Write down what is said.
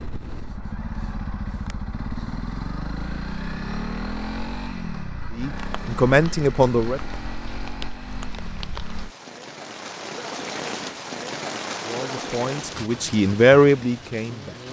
In commenting upon the red was the point to which he invariably came back.